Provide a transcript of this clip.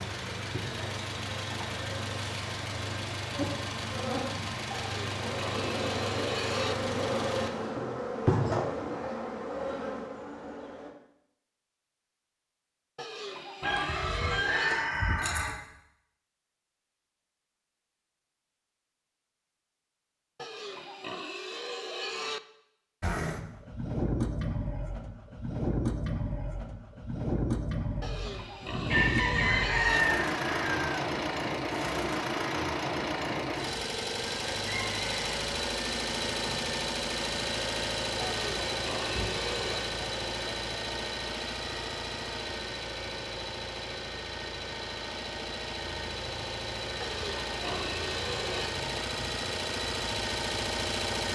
(no speech)